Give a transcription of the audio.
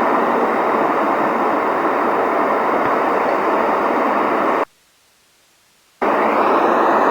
(no speech)